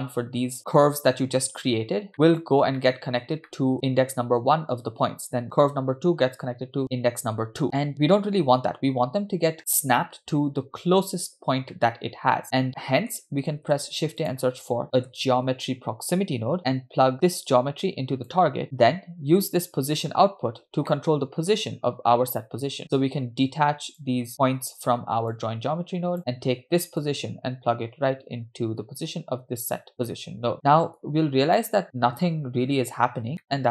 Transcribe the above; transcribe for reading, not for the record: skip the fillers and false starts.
for these curves that you just created will go and get connected to index number 1 of the points. Then curve number 2 gets connected to index number 2. And we don't really want that. We want them to get snapped to the closest point that it has. And hence we can press Shift A and search for a geometry proximity node and plug this geometry into the target. Then use this position output to control the position of our set position. So we can detach these points from our join geometry node and take this position and plug it right into the position of this set position node. Now we'll realize that nothing really is happening, and